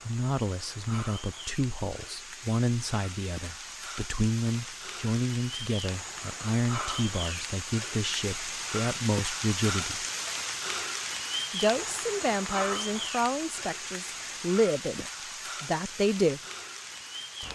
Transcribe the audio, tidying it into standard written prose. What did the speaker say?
The Nautilus is made up of two hulls, one inside the other. Between them, joining them together, are iron T-bars that give this ship the utmost rigidity. Ghosts and vampires and crawling specters live in it. That they do.